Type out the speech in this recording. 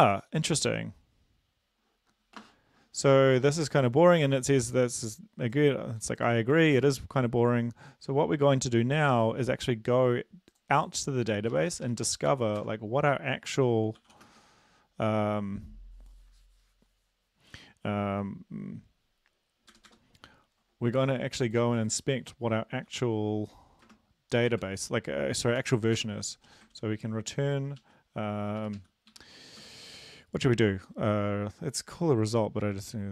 Interesting. So this is kind of boring, and it says this is good. It's like, I agree, it is kind of boring. So what we're going to do now is actually go out to the database and discover like what our actual we're going to actually go and inspect what our actual database, like sorry, actual version is. So we can return what should we do? Let's call a result, but I just